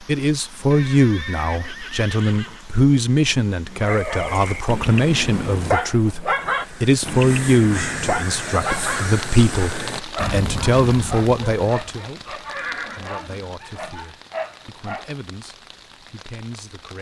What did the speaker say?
It is for you now, gentlemen, whose mission and character are the proclamation of the truth. It is for you to instruct the people and to tell them for what they ought to hope and what they ought to fear. Evidence depends the correct